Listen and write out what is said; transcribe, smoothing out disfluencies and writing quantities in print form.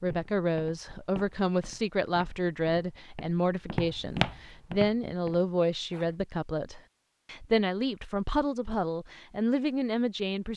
Rebecca rose, overcome with secret laughter, dread, and mortification. Then, in a low voice, she read the couplet. Then I leaped from puddle to puddle, and living in Emma Jane